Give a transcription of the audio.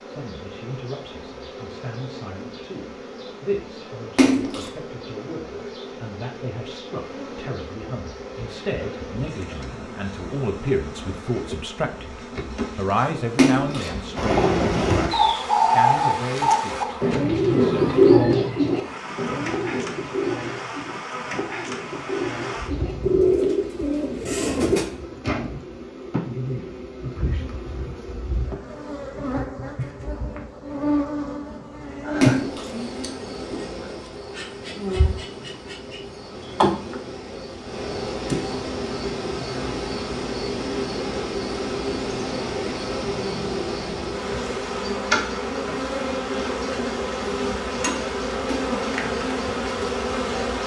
Suddenly she interrupts herself and stands silent too. This has affected your words, and that they have struck terribly home. Instead, negligently, and to all appearance with thoughts abstracted, her eyes every now and then stray over the grass, scans the various